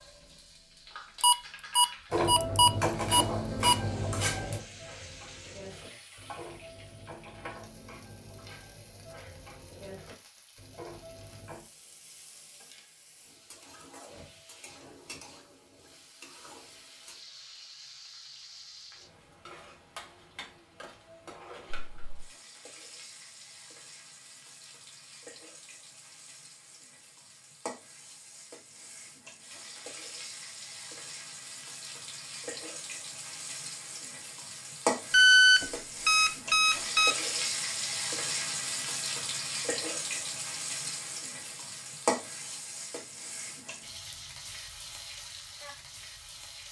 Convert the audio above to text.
(no speech)